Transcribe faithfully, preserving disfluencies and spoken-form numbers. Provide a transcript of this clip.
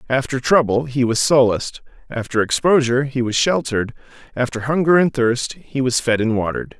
After trouble, he was solaced. After exposure, he was sheltered. After hunger and thirst, he was fed and watered.